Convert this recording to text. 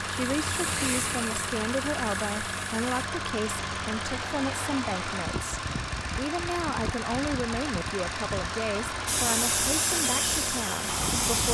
She reached her keys from the stand at her elbow, unlocked the case, and took from it some banknotes. Even now, I can only remain with you a couple of days, for I must hasten back to town before